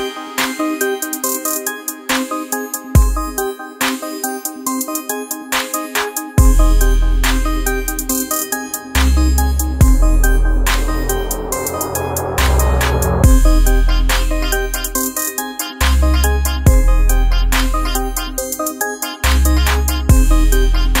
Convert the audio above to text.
(no speech)